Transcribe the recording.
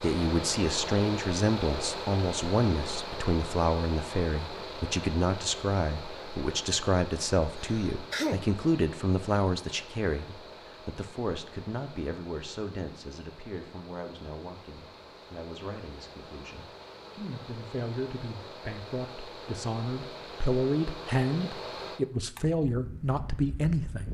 Yet you would see a strange resemblance, almost oneness, between the flower and the fairy, which you could not describe, but which described itself to you. I concluded from the flowers that she carried that the forest could not be everywhere so dense as it appeared from where I was now walking, and I was right in this conclusion. In failure to be bankrupt, dishonored, pilloried, hanged, it was failure not to be anything.